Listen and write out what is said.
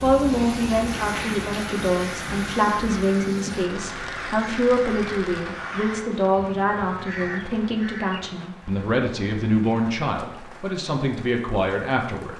Furthermore, he went up to one of the dogs and flapped his wings in his face. Hal flew up a little way, whilst the dog ran after him, thinking to catch him. In the heredity of the newborn child, what is something to be acquired afterward?